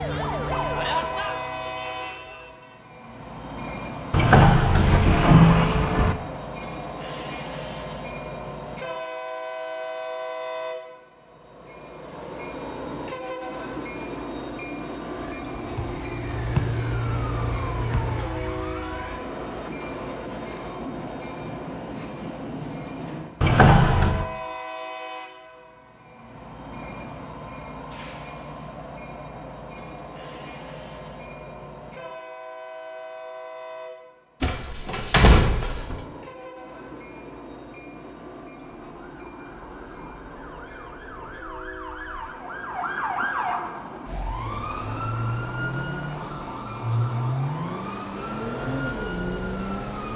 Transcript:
(no speech)